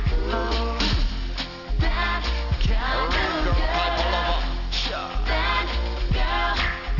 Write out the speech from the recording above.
(no speech)